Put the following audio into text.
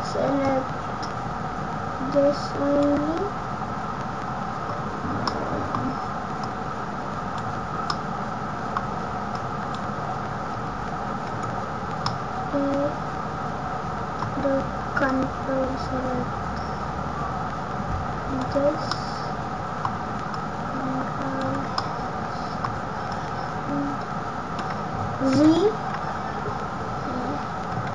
select this only. The control select this Z